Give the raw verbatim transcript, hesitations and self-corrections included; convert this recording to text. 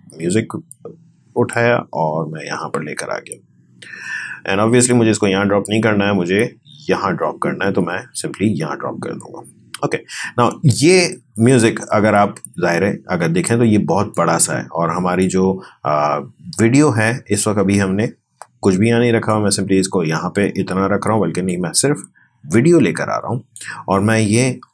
Music उठाया और मैं यहाँ पर लेकर आ गया। एंड ऑब्वियसली मुझे इसको यहाँ ड्रॉप नहीं करना है, मुझे यहाँ ड्रॉप करना है, तो मैं सिंपली यहाँ ड्रॉप कर दूँगा। ओके नाउ ये म्यूज़िक अगर आप ज़ाहिर है अगर देखें तो ये बहुत बड़ा सा है, और हमारी जो आ, वीडियो है इस वक्त अभी हमने कुछ भी यहाँ नहीं रखा हुआ, मैं सिंपली इसको यहाँ पे इतना रख रहा हूँ, बल्कि नहीं मैं सिर्फ वीडियो लेकर आ रहा हूँ और मैं ये